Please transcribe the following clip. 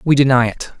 We deny it.